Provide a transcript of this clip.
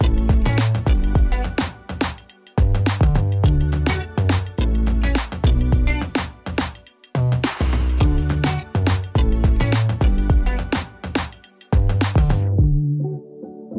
(no speech)